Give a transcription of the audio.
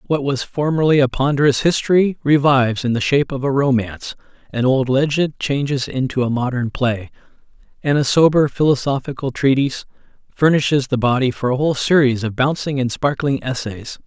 What was formerly a ponderous history revives in the shape of a romance. An old legend changes into a modern play. And a sober philosophical treatise furnishes the body for a whole series of bouncing and sparkling essays.